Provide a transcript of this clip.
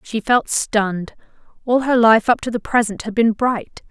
She felt stunned. All her life up to the present had been bright.